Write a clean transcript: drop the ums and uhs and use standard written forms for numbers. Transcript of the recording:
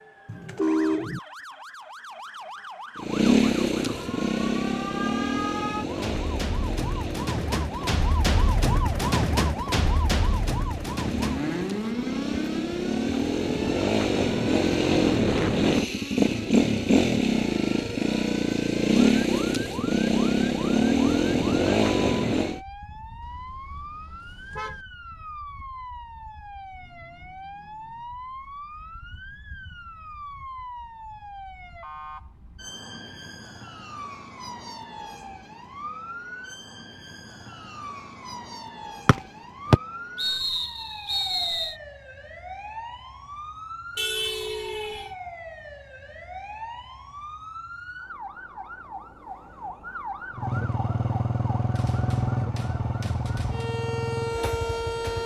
(no speech)